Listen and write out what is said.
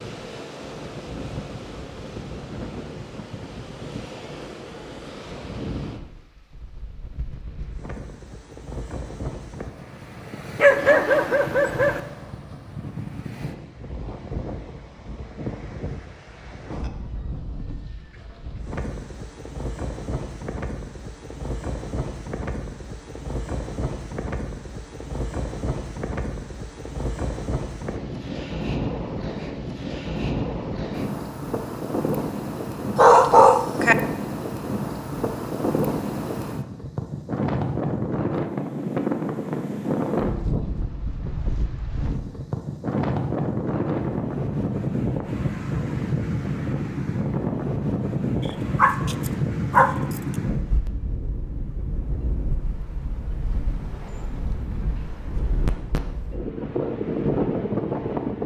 (no speech)